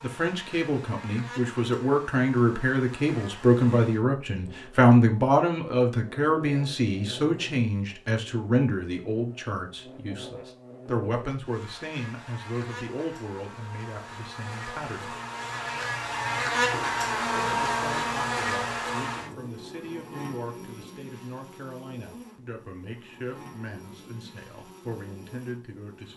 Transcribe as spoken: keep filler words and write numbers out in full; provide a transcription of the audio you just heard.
The French cable company, which was at work trying to repair the cables broken by the eruption, found the bottom of the Caribbean Sea so changed as to render the old charts useless. Their weapons were the same as those of the Old World and made after the same pattern. From the city of New York to the state of North Carolina, up a makeshift mast and sail, for we intended to go to